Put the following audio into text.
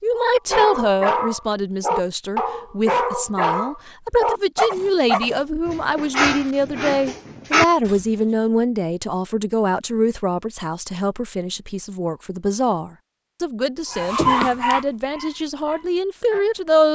"You might tell her," responded Miss Ghoster, with a smile, "about the Virginia lady of whom I was reading the other day." The latter was even known one day to offer to go out to Ruth Roberts' house to help her finish a piece of work for the bazaar. "Of good descent, who have had advantages hardly inferior to those